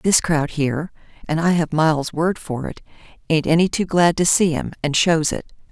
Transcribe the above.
This crowd here, and I have Miles' word for it, ain't any too glad to see him, and shows it.